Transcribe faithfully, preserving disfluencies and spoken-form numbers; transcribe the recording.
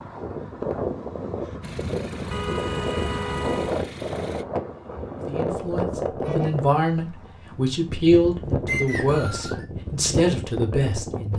The influence of an environment which appealed to the worst instead of to the best in